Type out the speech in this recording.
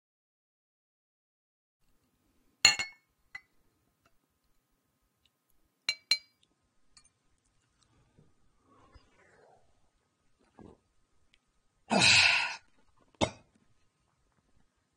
(no speech)